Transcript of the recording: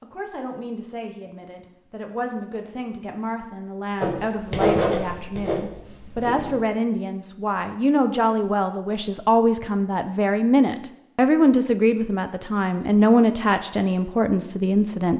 Of course I don't mean to say, he admitted, that it wasn't a good thing to get Martha and the lad out of the light for the afternoon. But as for Red Indians, why, you know jolly well the wishes always come that very minute. Everyone disagreed with him at the time, and no one attached any importance to the incident.